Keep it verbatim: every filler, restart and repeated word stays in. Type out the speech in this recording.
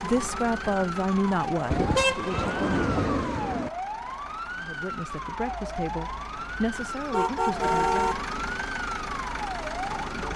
This scrap of I knew not what, which I had witnessed at the breakfast table, necessarily interested me.